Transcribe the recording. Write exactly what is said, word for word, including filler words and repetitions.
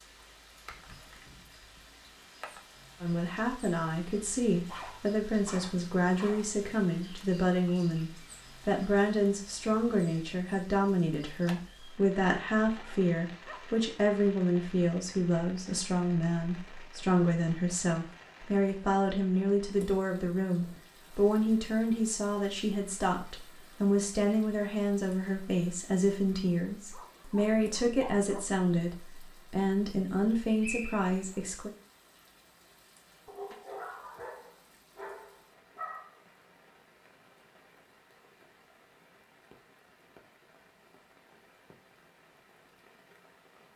And with half an eye could see that the princess was gradually succumbing to the budding woman, that Brandon's stronger nature had dominated her with that half-fear which every woman feels who loves a strong man, stronger than herself. Mary followed him nearly to the door of the room, but when he turned he saw that she had stopped, and was standing with her hands over her face as if in tears. Mary took it as it sounded, and in unfeigned surprise exclaimed,